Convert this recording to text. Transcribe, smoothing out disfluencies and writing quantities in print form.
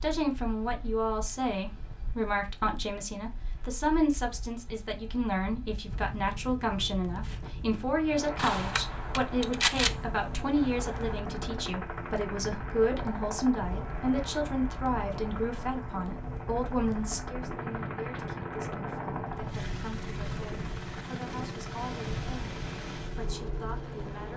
"Judging from what you all say," remarked Aunt Jamesina, "the sum and substance is that you can learn, if you've got natural gumption enough, in 4 years at college, what it would take about 20 years of living to teach you." But it was a good and wholesome diet, and the children thrived and grew fat upon it. Old woman scarcely knew where to keep this new friend that had come to her home, for the house was already full. But she thought the matter